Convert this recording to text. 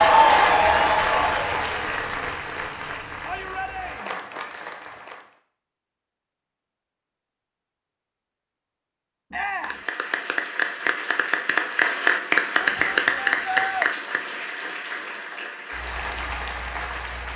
Are you ready? Yeah!